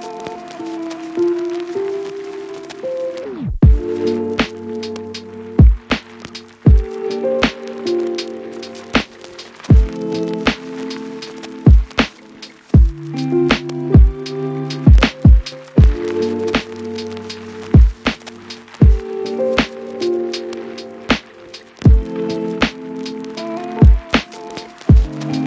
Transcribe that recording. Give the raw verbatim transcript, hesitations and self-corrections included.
(no speech)